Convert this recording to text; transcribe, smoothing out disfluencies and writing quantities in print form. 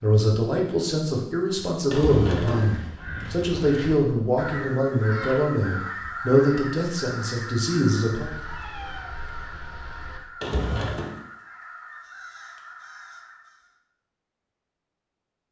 There was a delightful sense of irresponsibility upon them, such as they feel who, walking among the Pele-Mene, know that the death sentence of disease is upon them.